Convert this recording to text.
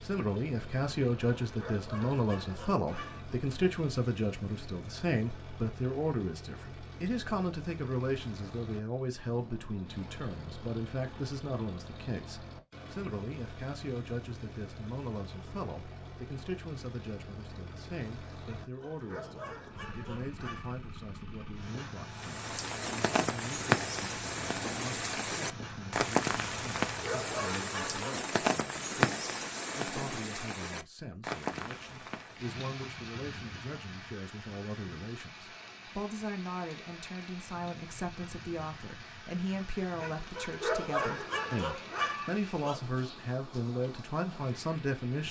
Similarly, if Cassio judges that Desdemona loves Othello, the constituents of the judgment are still the same, but their order is different. It is common to think of relations as though they always held between two terms, but in fact this is not always the case. Similarly, if Cassio judges that Desdemona loves Othello, the constituents of the judgment are still the same, but their order is different. It remains to define precisely what we mean by this property of having a sense or direction is one which the relation of judging shares with all other relations. Balthazar nodded and turned in silent acceptance of the offer, and he and Piero left the church together. Anyway, many philosophers have been led to try to find some definition